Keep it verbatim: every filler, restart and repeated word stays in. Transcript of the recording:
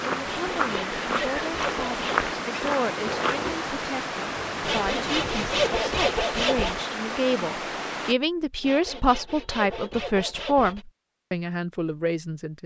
In the company, photo projects, the door is strictly protected by two pieces of slate arranged in a gable, giving the purest possible type of the first form. A handful of raisins into